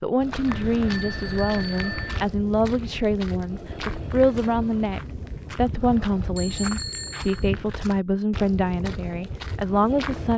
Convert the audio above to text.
but one can dream just as well in them as in lovely trailing ones, with frills around the neck. That's one consolation. Be faithful to my bosom friend Diana Barry as long as the sun